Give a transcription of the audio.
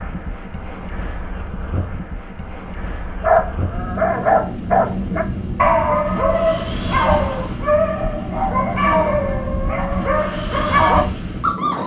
(no speech)